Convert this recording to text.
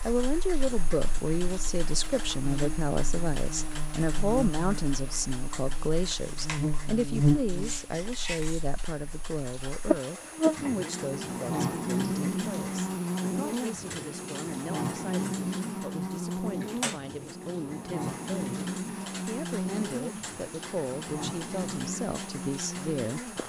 I will lend you a little book where you will see a description of a palace of ice, and of whole mountains of snow called glaciers, and if you please, I will show you that part of the globe, or Earth, in which those events begin to take place. I brought Lacey to this corner and knelt beside him, but was disappointed to find it was only Tim McLean. He apprehended that the cold, which he felt himself to be severe,